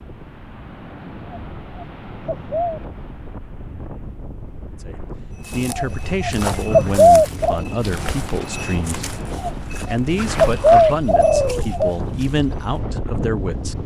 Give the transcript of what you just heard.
The interpretation of old women on other people's dreams. And these put abundance of people even out of their wits.